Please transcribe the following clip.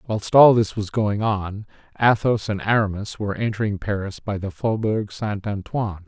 Whilst all this was going on, Athos and Aramis were entering Paris by the Faubourg Saint-Antoine.